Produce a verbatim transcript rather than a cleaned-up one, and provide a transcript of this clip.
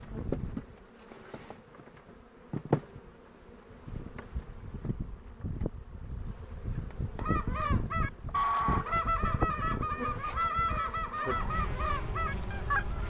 (no speech)